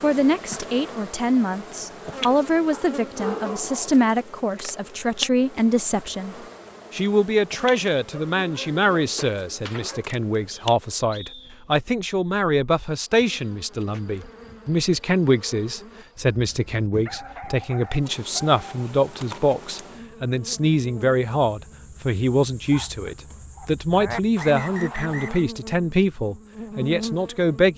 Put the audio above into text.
For the next 8 or 10 months, Oliver was the victim of a systematic course of treachery and deception. "She will be a treasure to the man she marries, sir," said Mr. Kenwigs, half aside. "I think she'll marry above her station, Mr. Lumby." "Mrs. Kenwigs's," said Mr. Kenwigs, taking a pinch of snuff from the doctor's box, and then sneezing very hard, for he wasn't used to it, "that might leave their £100 apiece to 10 people, and yet not go begging